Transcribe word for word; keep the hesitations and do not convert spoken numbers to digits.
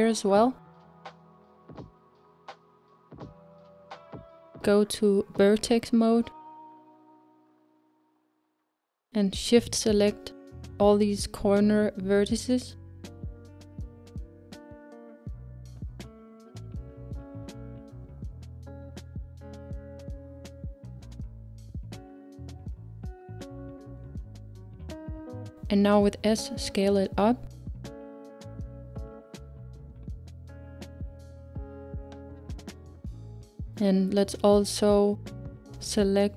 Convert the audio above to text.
as well. Go to vertex mode and shift select all these corner vertices. And now with S, scale it up. And let's also select